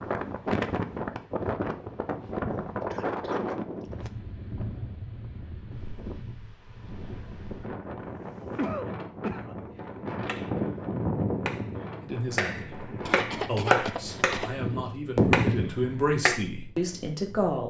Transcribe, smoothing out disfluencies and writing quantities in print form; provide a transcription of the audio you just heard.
In his agony, "Alas, I am not even permitted to embrace thee," into Gaul.